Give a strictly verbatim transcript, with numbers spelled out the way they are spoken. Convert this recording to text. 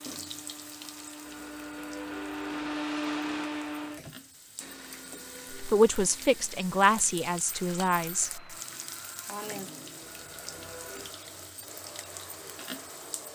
but which was fixed and glassy as to his eyes. Amen.